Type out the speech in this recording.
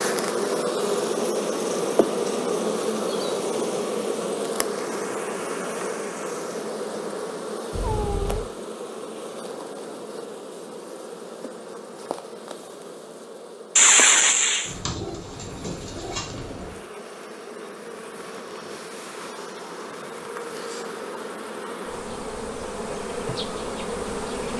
(no speech)